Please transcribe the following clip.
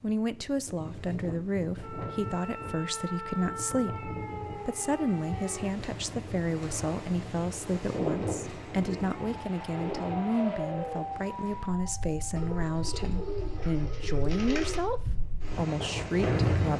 When he went to his loft under the roof, he thought at first that he could not sleep. But suddenly his hand touched the fairy whistle and he fell asleep at once, and did not waken again until a moonbeam fell brightly upon his face and aroused him. "Enjoying yourself?" almost shrieked